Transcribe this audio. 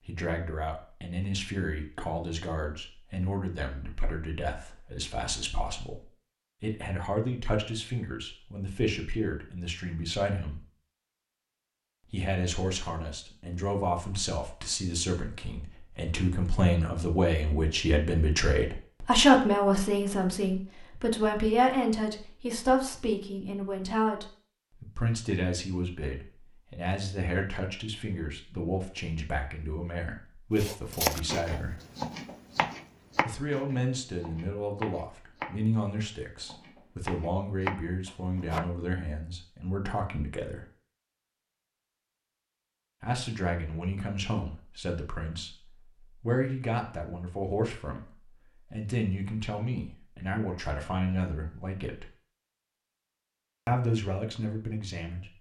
He dragged her out, and in his fury called his guards and ordered them to put her to death as fast as possible. It had hardly touched his fingers when the fish appeared in the stream beside him. He had his horse harnessed and drove off himself to see the Serpent King and to complain of the way in which he had been betrayed. A short man was saying something, but when Pierre entered, he stopped speaking and went out. The prince did as he was bid, and as the hair touched his fingers, the wolf changed back into a mare, with the foal beside her. The three old men stood in the middle of the loft, leaning on their sticks, with their long gray beards flowing down over their hands, and were talking together. "Ask the dragon when he comes home," said the prince, "where he got that wonderful horse from, and then you can tell me, and I will try to find another like it." "Have those relics never been examined?"